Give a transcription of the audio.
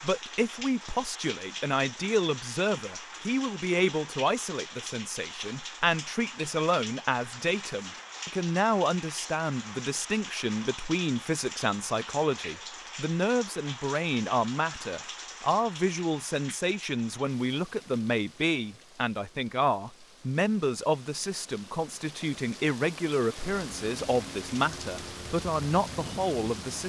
But if we postulate an ideal observer, he will be able to isolate the sensation and treat this alone as datum. We can now understand the distinction between physics and psychology. The nerves and brain are matter. Our visual sensations when we look at them may be, and I think are, members of the system constituting irregular appearances of this matter, but are not the whole of the system.